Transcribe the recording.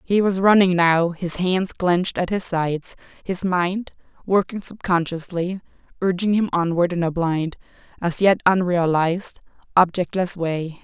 He was running now, his hands clenched at his sides, his mind, working subconsciously, urging him onward in a blind, as yet unrealized, objectless way.